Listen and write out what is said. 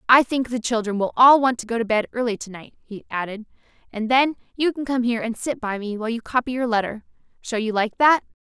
I think the children will all want to go to bed early tonight," he added, "and then you can come here and sit by me while you copy your letter. Shall you like that?"